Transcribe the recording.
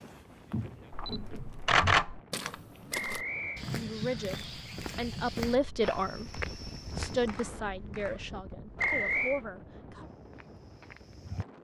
And rigid, an uplifted arm stood beside Vereshchagin. Oh, a horror.